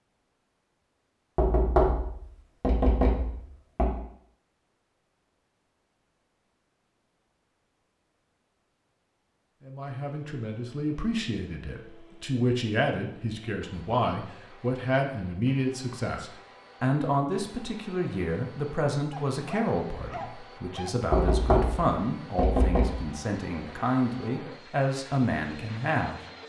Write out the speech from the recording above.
and my having tremendously appreciated it. To which he added, he scarce knew why, what had an immediate success. And on this particular year, the present was a carol party, which is about as good fun, all things consenting kindly, as a man can have.